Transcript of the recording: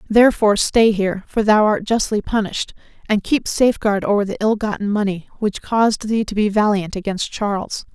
Therefore stay here, for thou art justly punished, and keep safeguard over the ill-gotten money, which caused thee to be valiant against Charles.